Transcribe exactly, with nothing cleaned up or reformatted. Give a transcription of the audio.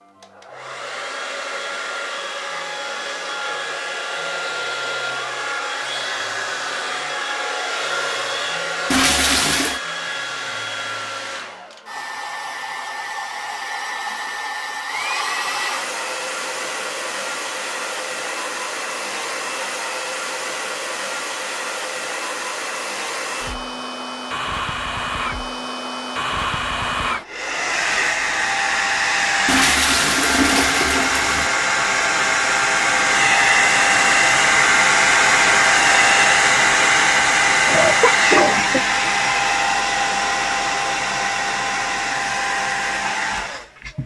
(no speech)